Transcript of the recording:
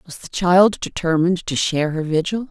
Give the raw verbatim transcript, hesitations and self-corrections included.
Was the child determined to share her vigil?